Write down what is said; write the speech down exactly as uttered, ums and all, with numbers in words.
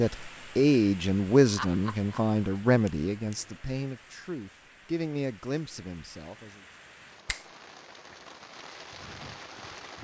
that age and wisdom can find a remedy against the pain of truth, giving me a glimpse of himself as a